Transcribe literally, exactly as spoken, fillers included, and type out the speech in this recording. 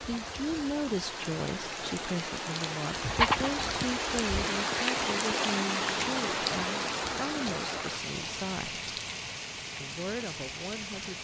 Did you notice, Joyce, she presently remarked, that those two things are exactly the same shape and almost the same size? The word of a one hundred